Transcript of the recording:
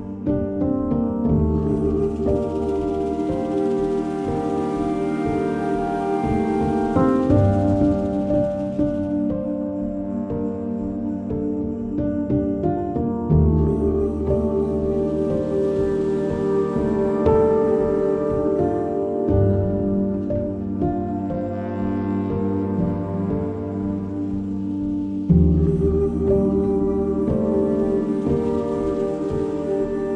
(no speech)